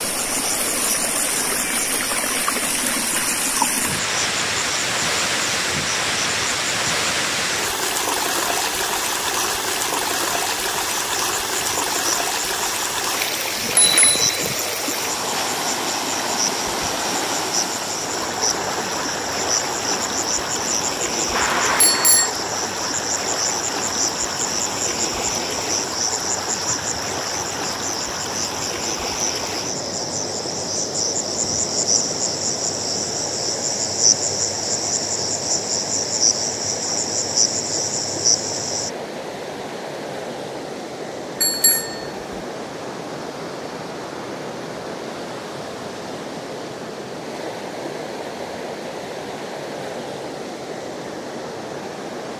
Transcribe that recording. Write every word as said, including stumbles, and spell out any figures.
(no speech)